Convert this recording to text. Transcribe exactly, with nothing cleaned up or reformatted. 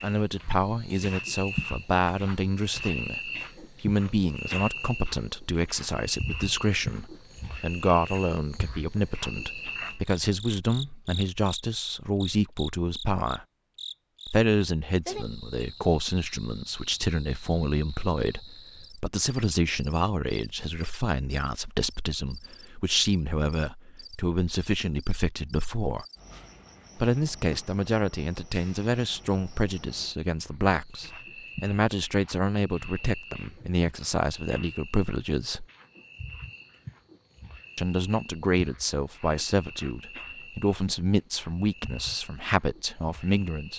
Unlimited power is in itself a bad and dangerous thing. Human beings are not competent to exercise it with discretion, and God alone can be omnipotent, because his wisdom and his justice are always equal to his power. Pharaohs and headsmen were the coarse instruments which tyranny formerly employed, but the civilization of our age has refined the arts of despotism, which seemed, however, to have been sufficiently perfected before. But in this case the majority entertains a very strong prejudice against the blacks, and the magistrates are unable to protect them in the exercise of their legal privileges. And does not degrade itself by servitude. It often submits from weakness, from habit, or from ignorance,